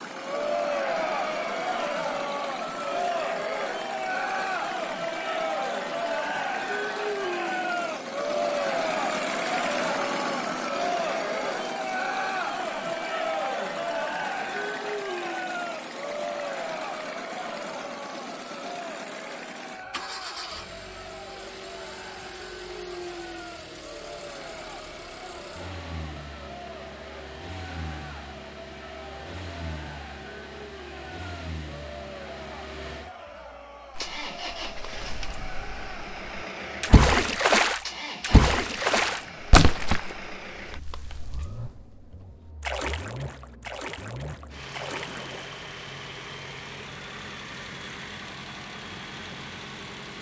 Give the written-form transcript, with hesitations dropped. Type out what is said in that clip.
(no speech)